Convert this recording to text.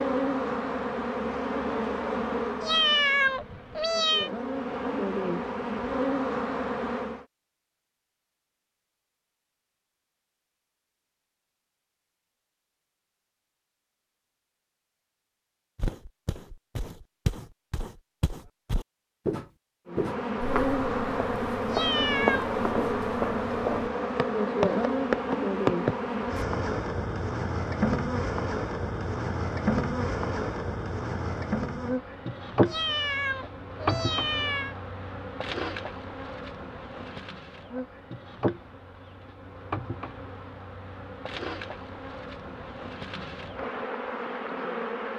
(no speech)